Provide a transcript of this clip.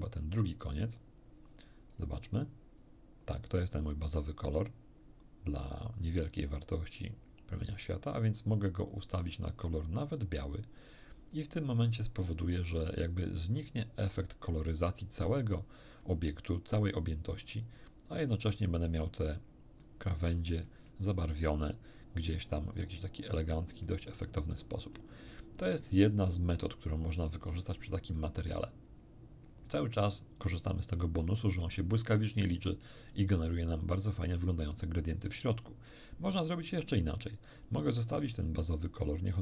ten drugi koniec. Zobaczmy. Tak, to jest ten mój bazowy kolor dla niewielkiej wartości promienia światła, a więc mogę go ustawić na kolor nawet biały i w tym momencie spowoduje, że jakby zniknie efekt koloryzacji całego obiektu, całej objętości, a jednocześnie będę miał te krawędzie zabarwione gdzieś tam w jakiś taki elegancki, dość efektowny sposób. To jest jedna z metod, którą można wykorzystać przy takim materiale. Cały czas korzystamy z tego bonusu, że on się błyskawicznie liczy i generuje nam bardzo fajnie wyglądające gradienty w środku. Można zrobić jeszcze inaczej. Mogę zostawić ten bazowy kolor, niech on